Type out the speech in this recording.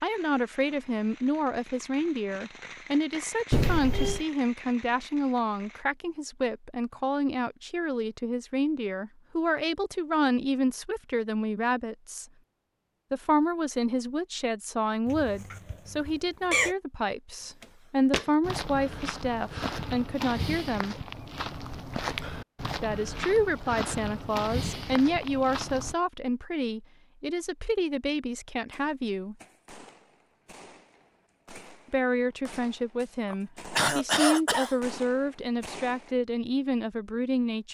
I am not afraid of him, nor of his reindeer, and it is such fun to see him come dashing along, cracking his whip and calling out cheerily to his reindeer, who are able to run even swifter than we rabbits. The farmer was in his woodshed sawing wood, so he did not hear the pipes, and the farmer's wife was deaf and could not hear them. "That is true," replied Santa Claus, "and yet you are so soft and pretty. It is a pity the babies can't have you." Barrier to friendship with him. He seemed of a reserved and abstracted and even of a brooding nature.